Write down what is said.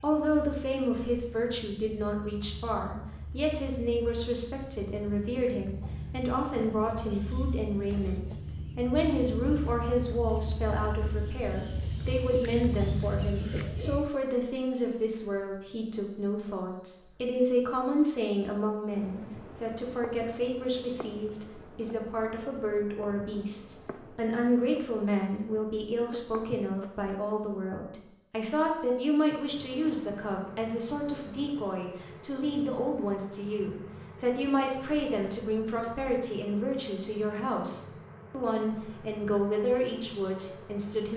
Although the fame of his virtue did not reach far, yet his neighbors respected and revered him, and often brought him food and raiment. And when his roof or his walls fell out of repair, they would mend them for him. So for the things of this world he took no thought. It is a common saying among men that to forget favors received is the part of a bird or a beast. An ungrateful man will be ill spoken of by all the world. I thought that you might wish to use the cub as a sort of decoy to lead the old ones to you, that you might pray them to bring prosperity and virtue to your house. One and go whither each would, and stood